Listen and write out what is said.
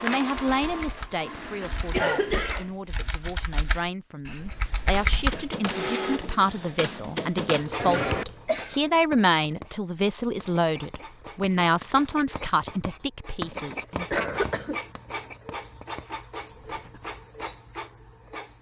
When they have lain in this state 3 or 4 days, in order that the water may drain from them, they are shifted into a different part of the vessel and again salted. Here they remain till the vessel is loaded, when they are sometimes cut into thick pieces and